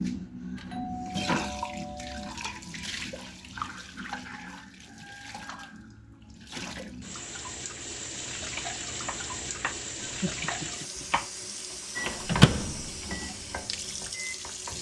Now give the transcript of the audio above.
(no speech)